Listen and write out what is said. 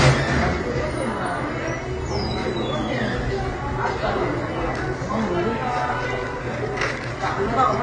(no speech)